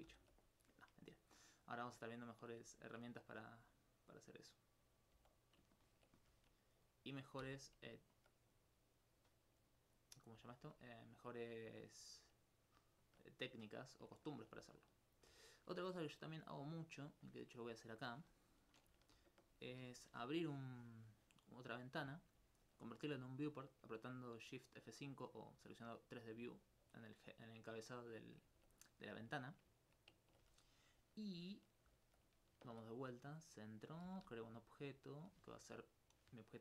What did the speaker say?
Dicho. No, mentira. Ahora vamos a estar viendo mejores herramientas para hacer eso. Y mejores... ¿cómo se llama esto? Mejores técnicas o costumbres para hacerlo. Otra cosa que yo también hago mucho, y que de hecho lo voy a hacer acá, es abrir otra ventana, convertirla en un viewport apretando Shift F5 o seleccionando 3D View en el encabezado de la ventana. Y vamos de vuelta, centro, creo un objeto que va a ser mi objeto